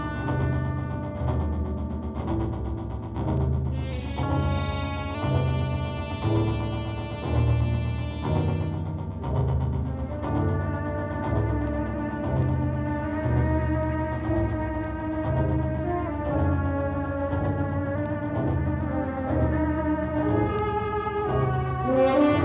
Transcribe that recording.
(no speech)